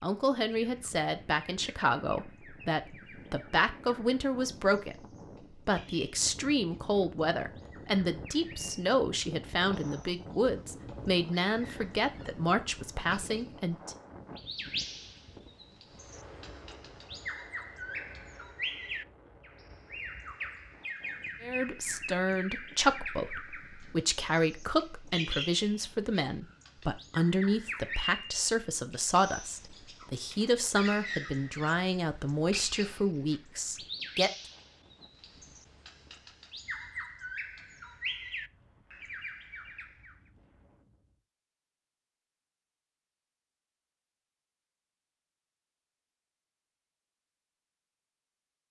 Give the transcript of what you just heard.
Uncle Henry had said back in Chicago that the back of winter was broken, but the extreme cold weather and the deep snow she had found in the big woods made Nan forget that March was passing and... sterned chuck boat, which carried cook and provisions for the men. But underneath the packed surface of the sawdust, the heat of summer had been drying out the moisture for weeks.